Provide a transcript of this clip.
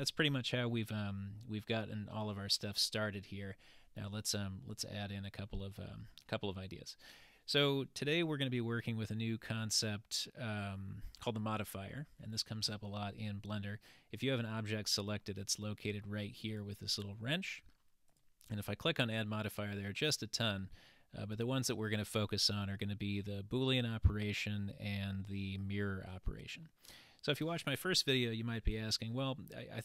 that's pretty much how we've gotten all of our stuff started here. Now let's add in a couple of ideas. So today we're going to be working with a new concept called the modifier, and this comes up a lot in Blender. If you have an object selected, it's located right here with this little wrench. And if I click on Add Modifier, there are just a ton, but the ones that we're going to focus on are going to be the Boolean operation and the mirror operation. So if you watch my first video, you might be asking, well, I